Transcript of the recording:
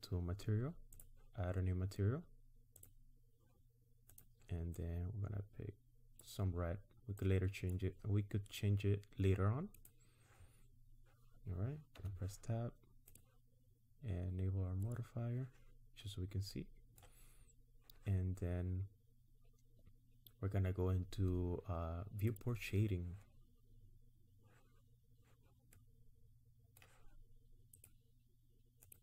to material, add a new material, and then we're gonna pick some red. We could later change it. We could change it later on. All right, press tab and enable our modifier just so we can see. And then we're gonna go into viewport shading.